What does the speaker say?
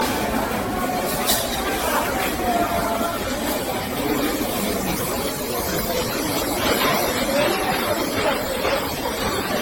(no speech)